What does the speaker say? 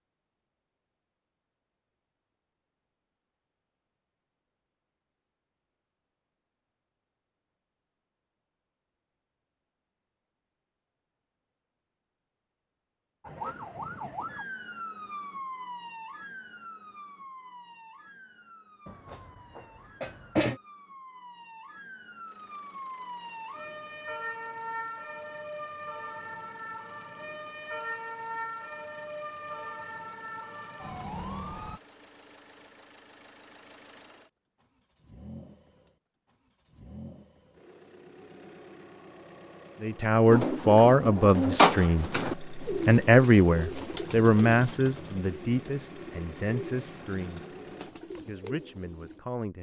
They towered far above the stream, and everywhere there were masses of the deepest and densest green, because Richmond was calling to